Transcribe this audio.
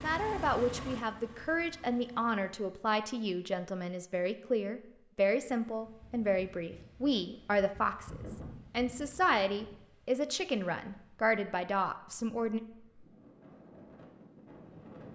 matter about which we have the courage and the honor to apply to you, gentlemen, is very clear, very simple, and very brief. We are the foxes, and society is a chicken run guarded by dogs.